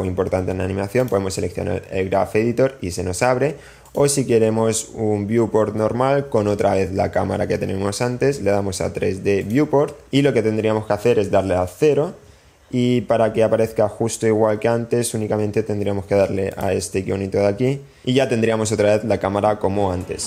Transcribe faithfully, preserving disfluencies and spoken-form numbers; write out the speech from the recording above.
muy importante en la animación, podemos seleccionar el Graph Editor y se nos abre. O si queremos un viewport normal con otra vez la cámara que tenemos antes, le damos a tres D Viewport y lo que tendríamos que hacer es darle a cero. Y para que aparezca justo igual que antes, únicamente tendríamos que darle a este iconito de aquí y ya tendríamos otra vez la cámara como antes.